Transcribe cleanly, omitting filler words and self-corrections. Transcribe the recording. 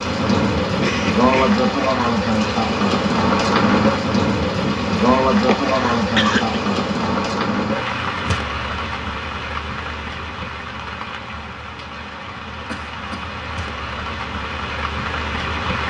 (no speech)